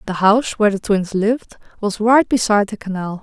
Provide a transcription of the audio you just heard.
The house where the twins lived was right beside the canal.